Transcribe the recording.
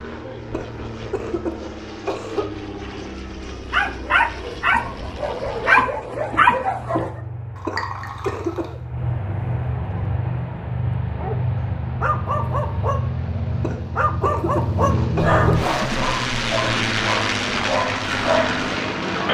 (no speech)